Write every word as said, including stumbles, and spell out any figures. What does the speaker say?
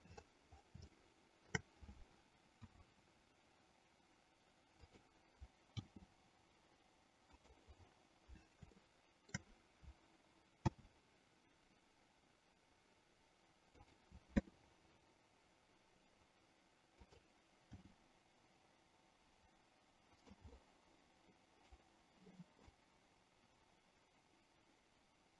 (no speech)